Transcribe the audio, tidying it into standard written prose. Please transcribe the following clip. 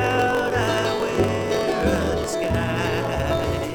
(no speech)